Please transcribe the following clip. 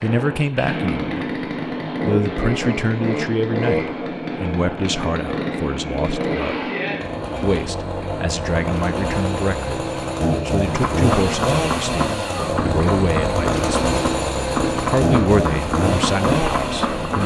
They never came back anymore, though the prince returned to the tree every night and wept his heart out for his lost love. Waste, as the dragon might return directly, so they took 2 horses off the steed and rode away at lightning speed. Hardly were they on the other side of the house